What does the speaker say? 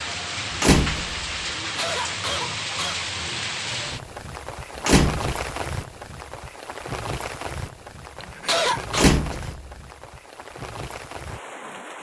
(no speech)